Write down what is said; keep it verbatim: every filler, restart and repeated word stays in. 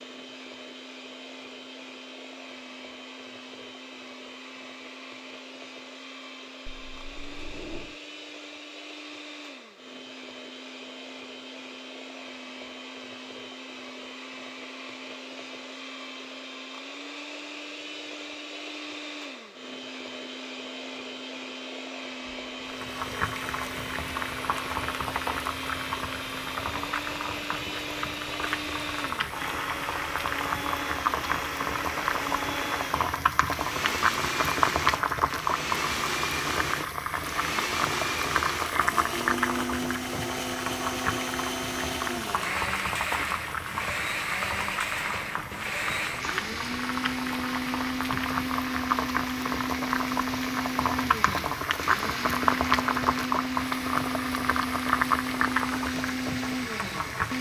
(no speech)